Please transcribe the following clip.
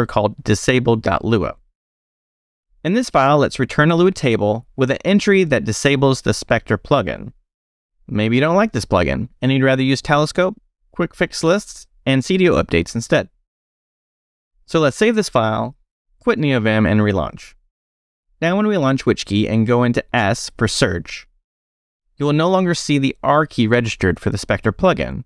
called disabled.lua. In this file, let's return a Lua table with an entry that disables the Spectre plugin. Maybe you don't like this plugin and you'd rather use Telescope, Quick Fix Lists, and CDO updates instead. So let's save this file, quit NeoVim, and relaunch. Now when we launch WitchKey and go into S for search, you will no longer see the R key registered for the Spectre plugin.